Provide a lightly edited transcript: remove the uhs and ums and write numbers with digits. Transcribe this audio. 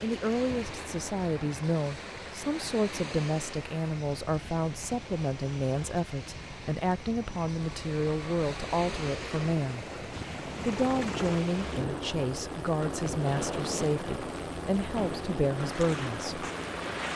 In the earliest societies known, some sorts of domestic animals are found supplementing man's efforts and acting upon the material world to alter it for man. The dog joining in a chase guards his master's safety and helps to bear his burdens.